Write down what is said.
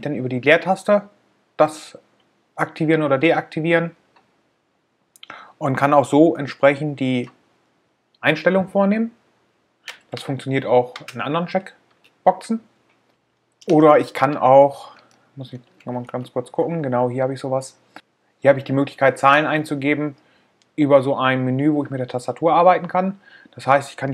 Dann über die Leertaste das aktivieren oder deaktivieren und kann auch so entsprechend die Einstellung vornehmen. Das funktioniert auch in anderen Checkboxen. Oder ich kann auch, muss ich nochmal ganz kurz gucken, genau hier habe ich sowas. Hier habe ich die Möglichkeit, Zahlen einzugeben über so ein Menü, wo ich mit der Tastatur arbeiten kann. Das heißt, ich kann